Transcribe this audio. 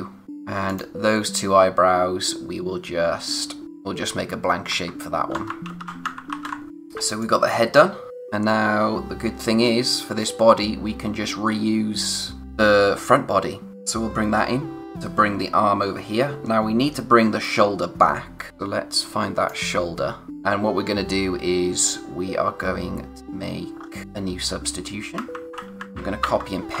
And those 2 eyebrows, we'll just make a blank shape for that one. So we've got the head done. And now the good thing is, for this body, we can just reuse the front body. So we'll bring that in to bring the arm over here. Now we need to bring the shoulder back. So let's find that shoulder. And what we're going to do is we are going to make a new substitution. I'm going to copy and